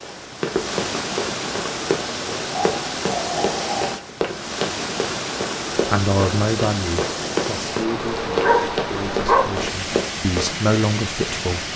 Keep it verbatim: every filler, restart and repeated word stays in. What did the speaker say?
and are of no value, thus all good work will be disillusioned, is no longer fitful,